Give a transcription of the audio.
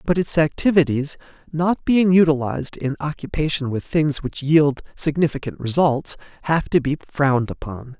but its activities, not being utilized in occupation with things which yield significant results, have to be frowned upon.